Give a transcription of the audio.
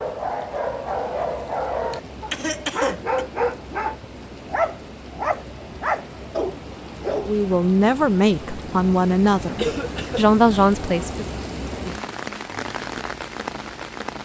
We will never make on one another. Jean Valjean's place.